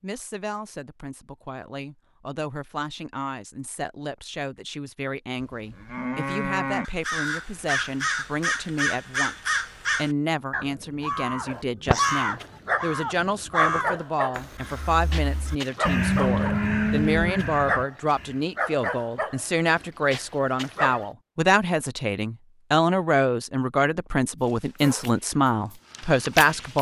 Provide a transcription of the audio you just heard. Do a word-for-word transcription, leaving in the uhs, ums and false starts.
"Miss Savell," said the principal quietly, although her flashing eyes and set lips showed that she was very angry, "if you have that paper in your possession, bring it to me at once, and never answer me again as you did just now." There was a general scramble for the ball, and for five minutes neither team scored. Then Marion Barber dropped a neat field goal, and soon after Grace scored on a foul. Without hesitating, Eleanor rose and regarded the principal with an insolent smile, posed a basketball